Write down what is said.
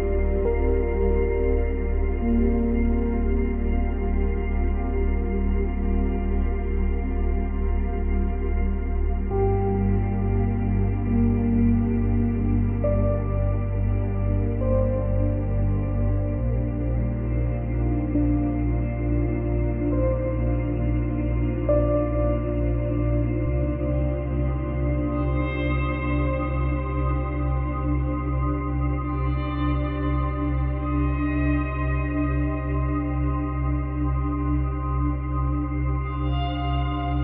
(no speech)